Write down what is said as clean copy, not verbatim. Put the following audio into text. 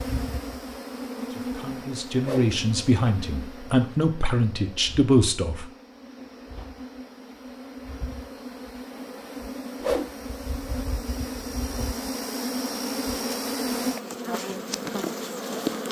Countless generations behind him, and no parentage to boast of.